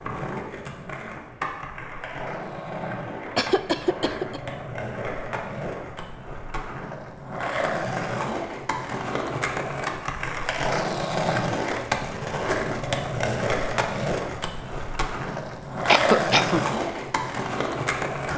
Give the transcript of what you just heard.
(no speech)